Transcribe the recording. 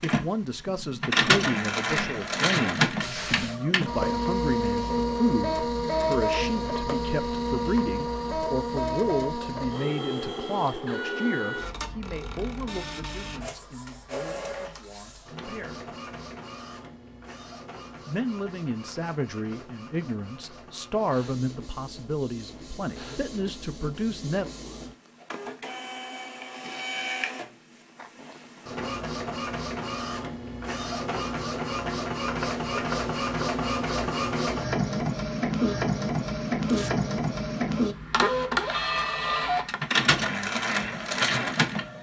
If one discusses the trading of a bushel of grain to be used by a hungry man for food, for a sheep to be kept for breeding, or for wool to be made into cloth next year, he may overlook the difference in the days of want and care. Men living in savagery and ignorance starve amid the possibilities of plenty. Fitness to produce net